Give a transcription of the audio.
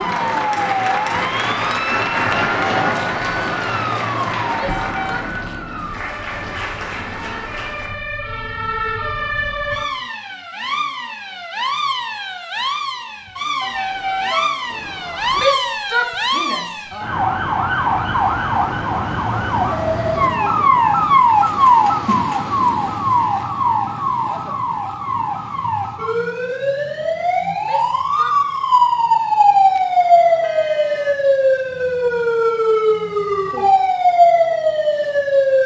(no speech)